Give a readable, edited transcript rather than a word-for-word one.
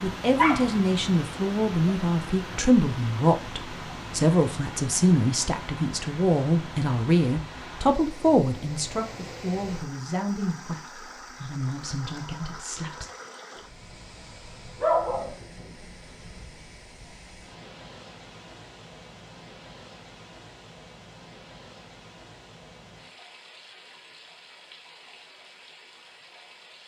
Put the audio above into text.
With every detonation, the floor beneath our feet trembled and rocked. Several flats of scenery stacked against a wall at our rear toppled forward and struck the floor with a resounding whack, Adam like some gigantic slaps.